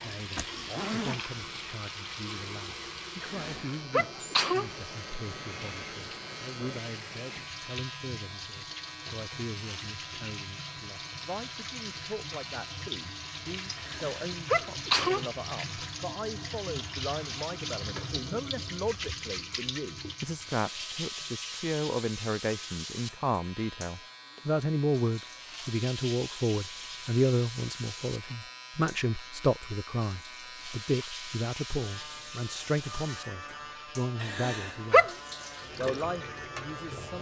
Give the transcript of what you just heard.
Neither. Again comes the charge of you with a lamp. Inquire if he is weak, and he does not pierce your body so. I would I had dared to tell him further, he says, though I fear he has miscarried in his flight. If I begin to talk like that too, he shall only pull another up. For I followed the line of my development through no less logically than you. Mrs. Scratch took this trio of interrogations in calm detail. Without any more words, he began to walk forward, and the other once more followed him. Matcham stopped with a cry, but Dick, without a pause, ran straight upon Salt, drawing his dagger at his own. Well, life uses some